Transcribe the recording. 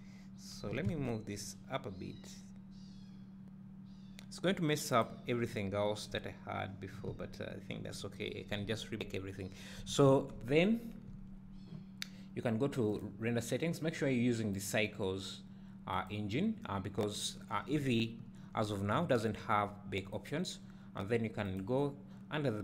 So let me move this up a bit. It's going to mess up everything else that I had before, but I think that's okay. I can just remake everything. So then you can go to render settings. Make sure you're using the Cycles engine because Eevee as of now doesn't have bake options, and then you can go under the